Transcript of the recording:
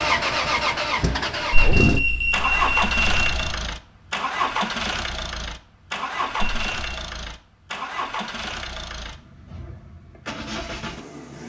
(no speech)